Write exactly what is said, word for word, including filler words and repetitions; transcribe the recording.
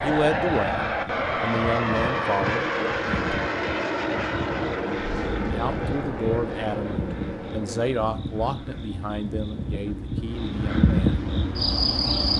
He led the way, and the young man followed. Out through the door of Adamant, and Zadok locked it behind them and gave the key to the young man.